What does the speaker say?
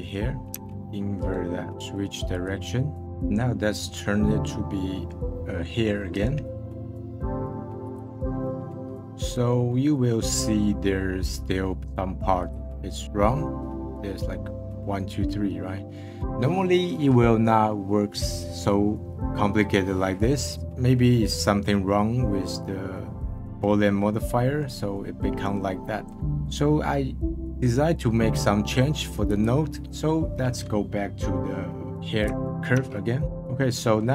here, invert that, switch direction. Now let's turn it to be here again. So you will see there's still some part it's wrong. There's like 1, 2, 3, right? Normally it will not work so complicated like this. Maybe it's something wrong with the Boolean modifier, so it becomes like that. So I decided to make some change for the note. So let's go back to the hair curve again. Okay, so now